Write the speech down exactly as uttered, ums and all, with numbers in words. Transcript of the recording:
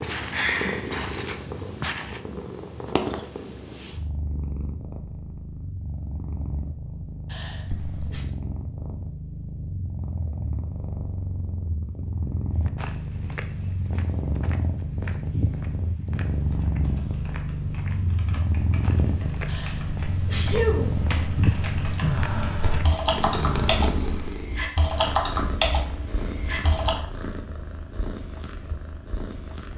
(no speech)